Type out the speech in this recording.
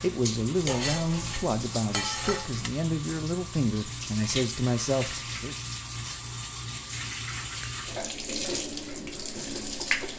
It was a little round plug about as thick as the end of your little finger, and I says to myself,